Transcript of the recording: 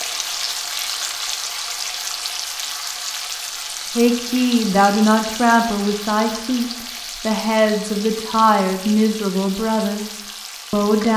Take heed thou do not trample with thy feet the heads of the tired, miserable brothers. Bow down.